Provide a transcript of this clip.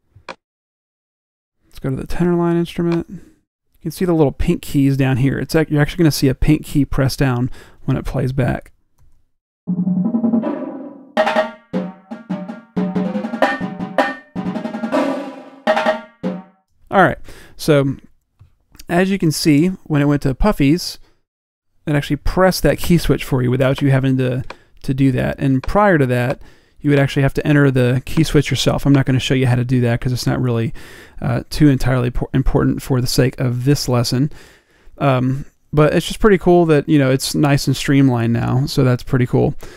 Let's go to the Tenderline instrument. You can see the little pink keys down here. You're actually going to see a pink key pressed down when it plays back. All right, so as you can see, when it went to Puffy's, it actually pressed that key switch for you without you having to do that. And prior to that, you would actually have to enter the key switch yourself. I'm not going to show you how to do that because it's not really too entirely important for the sake of this lesson. But it's just pretty cool that, you know, it's nice and streamlined now, so that's pretty cool.